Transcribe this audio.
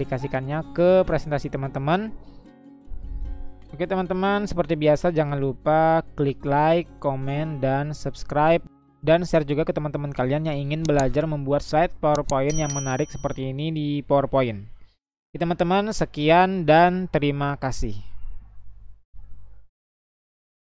aplikasikannya ke presentasi teman-teman. Oke teman-teman, seperti biasa jangan lupa klik like, komen, dan subscribe, dan share juga ke teman-teman kalian yang ingin belajar membuat slide PowerPoint yang menarik seperti ini di PowerPoint. Oke teman-teman, sekian dan terima kasih.